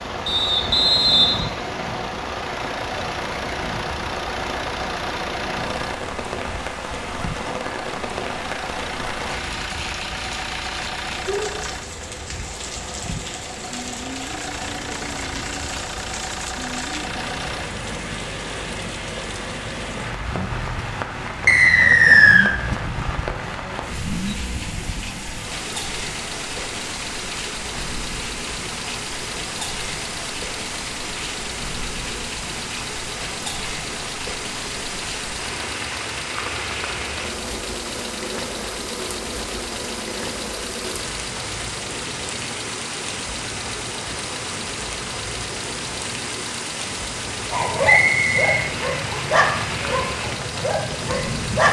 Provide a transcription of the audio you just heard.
(no speech)